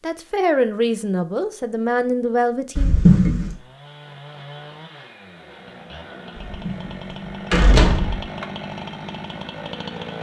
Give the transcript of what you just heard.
"That's fair and reasonable," said the man in the velveteen.